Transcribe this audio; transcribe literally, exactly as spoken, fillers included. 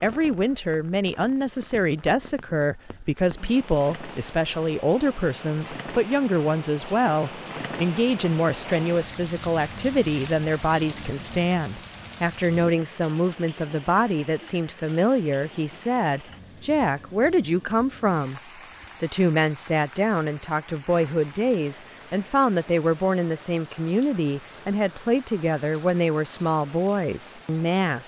Every winter, many unnecessary deaths occur because people, especially older persons, but younger ones as well, engage in more strenuous physical activity than their bodies can stand. After noting some movements of the body that seemed familiar, he said, "Jack, where did you come from?" The two men sat down and talked of boyhood days and found that they were born in the same community and had played together when they were small boys. Mass.